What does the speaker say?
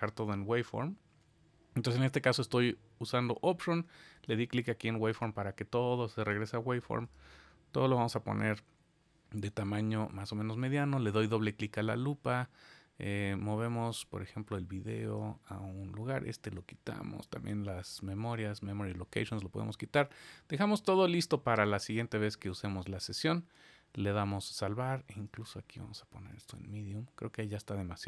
dejar todo en waveform. Entonces en este caso estoy usando option, le di clic aquí en waveform para que todo se regrese a waveform. Todo lo vamos a poner de tamaño más o menos mediano, le doy doble clic a la lupa, movemos por ejemplo el video a un lugar, lo quitamos, también las memorias, memory locations lo podemos quitar. Dejamos todo listo para la siguiente vez que usemos la sesión, le damos salvar, e incluso aquí vamos a poner esto en medium, creo que ya está demasiado.